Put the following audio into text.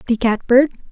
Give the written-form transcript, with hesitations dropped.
The catbird